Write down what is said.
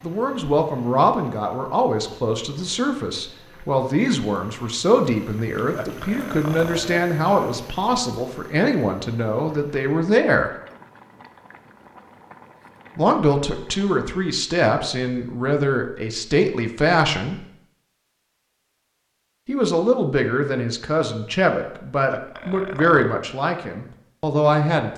The worms Welcome Robin got were always close to the surface, while these worms were so deep in the earth that Peter couldn't understand how it was possible for anyone to know that they were there. Longbill took 2 or 3 steps in rather a stately fashion. He was a little bigger than his cousin Chebec, but looked very much like him, although I hadn't